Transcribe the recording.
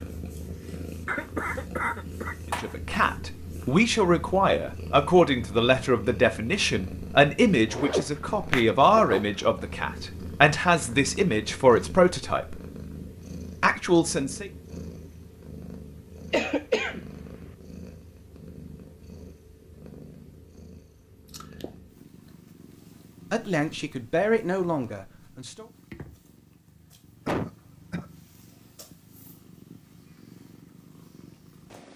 of a cat, we shall require, according to the letter of the definition, an image which is a copy of our image of the cat, and has this image for its prototype. Actual sensation. At length she could bear it no longer, and stopped.